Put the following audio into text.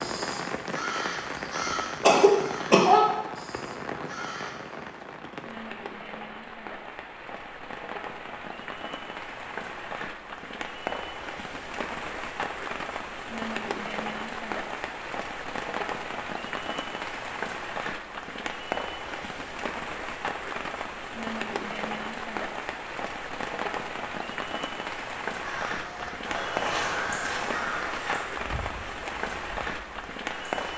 (no speech)